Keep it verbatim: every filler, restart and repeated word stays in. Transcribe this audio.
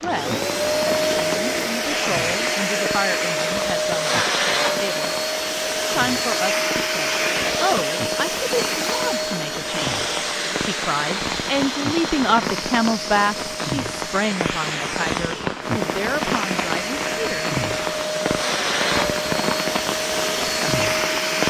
Well, the soul into the fire engine has done that. Time for us to say, oh, I think it's time to make a change, she cried, and leaping off the camel's back, she sprang upon the tiger, who thereupon dried his tears.